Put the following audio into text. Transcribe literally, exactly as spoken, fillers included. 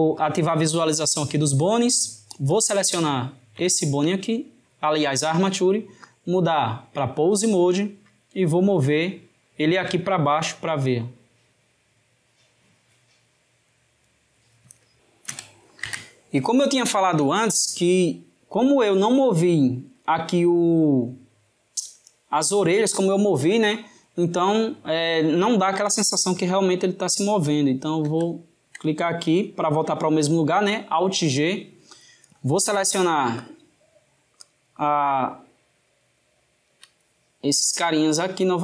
Vou ativar a visualização aqui dos bones. Vou selecionar esse bone aqui, aliás, a Armature, mudar para Pose Mode e vou mover ele aqui para baixo para ver. E como eu tinha falado antes, que como eu não movi aqui o, as orelhas, como eu movi, né? Então, é, não dá aquela sensação que realmente ele está se movendo. Então, eu vou clicar aqui para voltar para o mesmo lugar, né? Alt G. Vou selecionar a, esses carinhas aqui novamente.